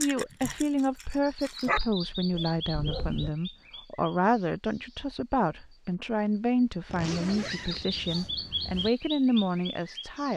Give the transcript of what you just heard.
you a feeling of perfect repose when you lie down upon them, or rather don't you toss about and try in vain to find an easy position, and waken in the morning as tired